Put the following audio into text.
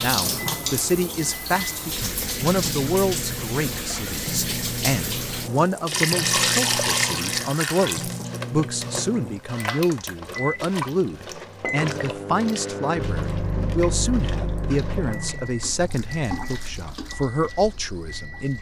Now, the city is fast becoming one of the world's great cities and one of the most healthful cities on the globe. Books soon become mildewed or unglued, and the finest library will soon have the appearance of a second-hand bookshop for her altruism in